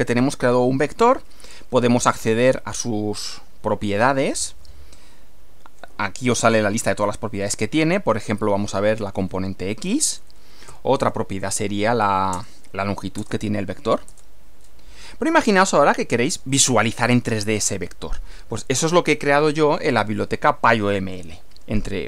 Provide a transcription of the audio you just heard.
que tenemos creado un vector, podemos acceder a sus propiedades. Aquí os sale la lista de todas las propiedades que tiene. Por ejemplo, vamos a ver la componente X. Otra propiedad sería la longitud que tiene el vector. Pero imaginaos ahora que queréis visualizar en 3D ese vector. Pues eso es lo que he creado yo en la biblioteca PyOML, entre